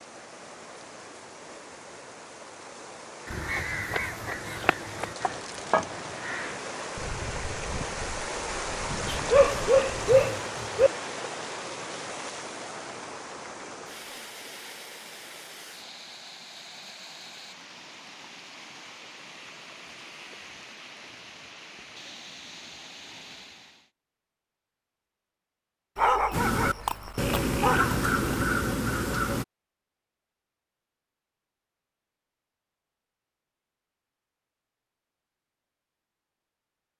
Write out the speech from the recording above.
(no speech)